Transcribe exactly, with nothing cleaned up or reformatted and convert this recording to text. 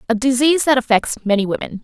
a disease that affects many women.